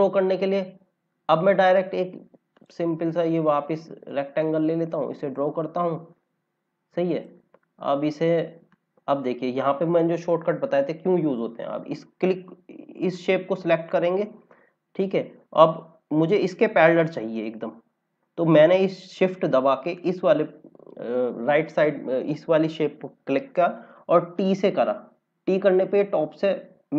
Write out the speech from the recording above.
करने के लिए अब मैं डायरेक्ट एक सिंपल सा ये वापस रेक्टेंगल ले लेता हूँ, इसे ड्रॉ करता हूँ। सही है, अब इसे अब देखिए यहाँ पे मैंने जो शॉर्टकट बताए थे क्यों यूज होते हैं। अब इस शेप को सिलेक्ट करेंगे, ठीक है। अब मुझे इसके पैरेलल चाहिए एकदम, तो मैंने इस शिफ्ट दबा के इस वाले राइट साइड इस वाली शेप को क्लिक किया और टी से करा। टी करने पे टॉप से